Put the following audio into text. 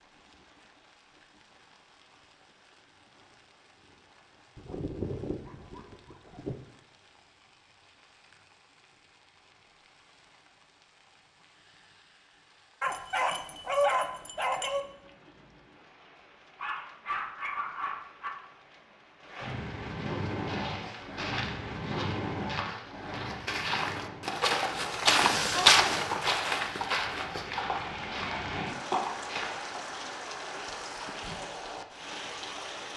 (no speech)